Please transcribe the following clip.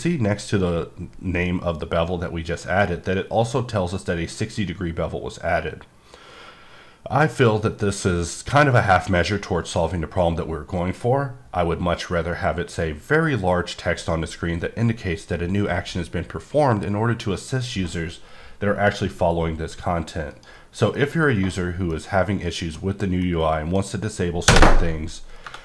See next to the name of the bevel that we just added that it also tells us that a 60-degree bevel was added. I feel that this is kind of a half measure towards solving the problem that we're going for. I would much rather have it say very large text on the screen that indicates that a new action has been performed in order to assist users that are actually following this content. So if you're a user who is having issues with the new UI and wants to disable certain things,